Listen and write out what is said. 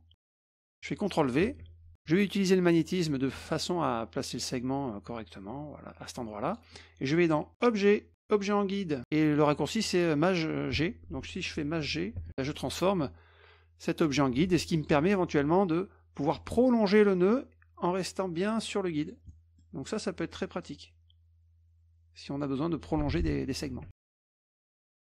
Je fais CTRL-V. Je vais utiliser le magnétisme de façon à placer le segment correctement, voilà, à cet endroit-là. Et je vais dans Objet, Objet en guide. Et le raccourci, c'est Maj-G. Donc si je fais Maj-G, je transforme cet objet en guide, et ce qui me permet éventuellement de pouvoir prolonger le nœud en restant bien sur le guide. Donc ça peut être très pratique, si on a besoin de prolonger des segments.